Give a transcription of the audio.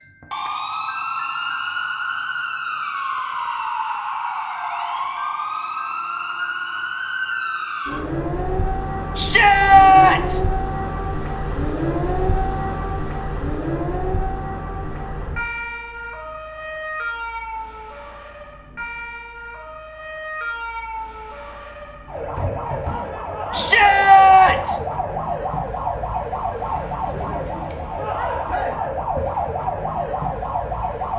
Shit!